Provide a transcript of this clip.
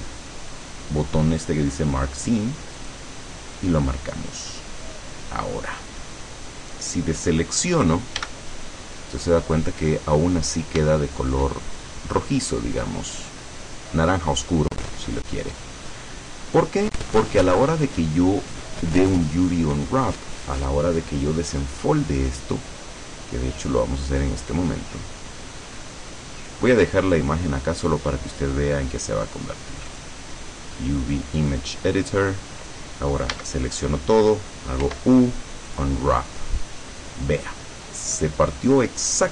botón este que dice Mark Scene y lo marcamos. Ahora, si deselecciono, usted se da cuenta que aún así queda de color rojizo, digamos, naranja oscuro, si lo quiere. ¿Por qué? Porque a la hora de que yo dé un UV Unwrap, a la hora de que yo desenfolde esto, que de hecho lo vamos a hacer en este momento, voy a dejar la imagen acá solo para que usted vea en qué se va a convertir. UV Image Editor. Ahora selecciono todo, hago U, Unwrap. Vea, se partió exactamente